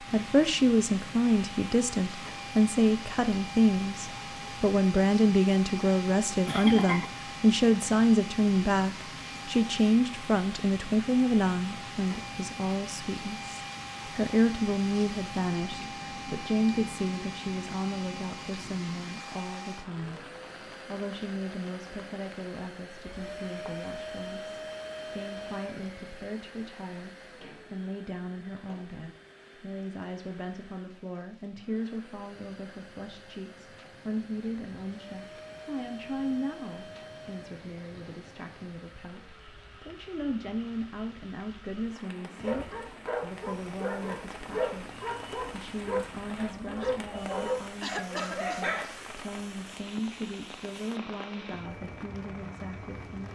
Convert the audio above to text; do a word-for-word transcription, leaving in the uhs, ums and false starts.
At first she was inclined to be distant and say cutting things, but when Brandon began to grow restive under them and showed signs of turning back, she changed front in the twinkling of an eye, and it was all sweetness. Her irritable mood had vanished, but Jane could see that she was on the lookout for someone all the time, although she made the most pathetic little efforts to conceal her watchfulness. Jane quietly prepared to retire and lay down in her own bed. Mary's eyes were bent upon the floor, and tears were falling over her flushed cheeks, unheeded and unchecked. "I am trying now," answered Mary with a distracting little pout. "Don't you know genuine out-and-out goodness when you see it?" And for the warmth of his passion, and she was on his breast with her white arms around his neck, playing the same tribute to the little blind vow that he would have exacted from